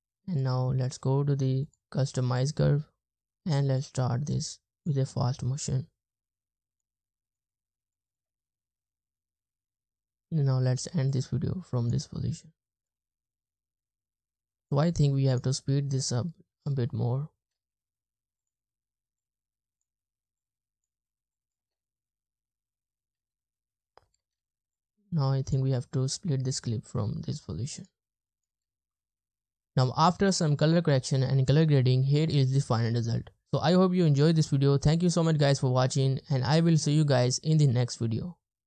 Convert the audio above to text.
And now let's go to the customize curve and let's start this with a fast motion. Now let's end this video from this position. So I think we have to speed this up a bit more. Now I think we have to split this clip from this position. Now after some color correction and color grading, here is the final result. So I hope you enjoyed this video. Thank you so much guys for watching, and I will see you guys in the next video.